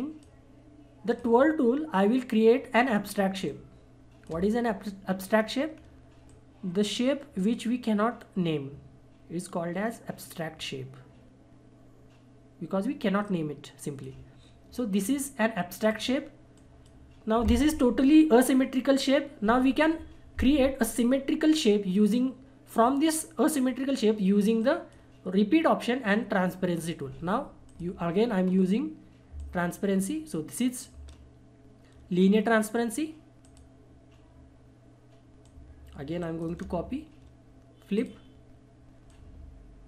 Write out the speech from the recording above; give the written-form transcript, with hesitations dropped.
the twirl tool, I will create an abstract shape. What is an abstract shape? The shape which we cannot name is called as abstract shape, because we cannot name it simply. So this is an abstract shape. Now this is totally asymmetrical shape. Now we can create a symmetrical shape from this asymmetrical shape using the repeat option and transparency tool. Now again I'm using transparency. So this is linear transparency. Again I'm going to copy, flip,